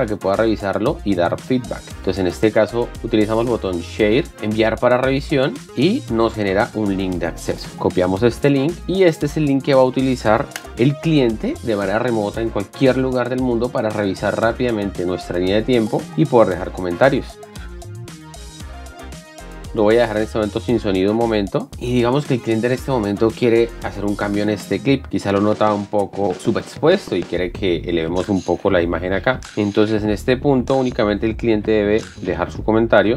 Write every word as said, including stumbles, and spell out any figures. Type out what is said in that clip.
para que pueda revisarlo y dar feedback. Entonces en este caso utilizamos el botón Share, enviar para revisión, y nos genera un link de acceso. Copiamos este link y este es el link que va a utilizar el cliente de manera remota en cualquier lugar del mundo para revisar rápidamente nuestra línea de tiempo y poder dejar comentarios. Lo voy a dejar en este momento sin sonido un momento, y digamos que el cliente en este momento quiere hacer un cambio en este clip. Quizá lo nota un poco subexpuesto y quiere que elevemos un poco la imagen acá. Entonces en este punto únicamente el cliente debe dejar su comentario